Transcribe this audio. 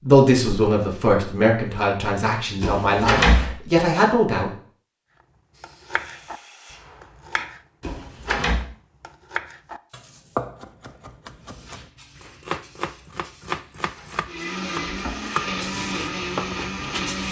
Though this was one of the first mercantile transactions of my life, yet I had no doubt.